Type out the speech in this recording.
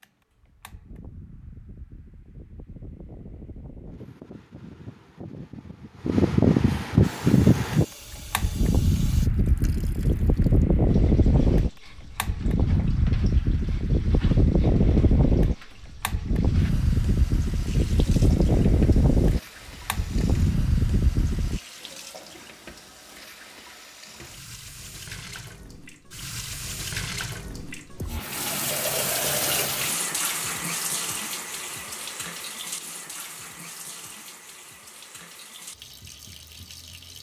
(no speech)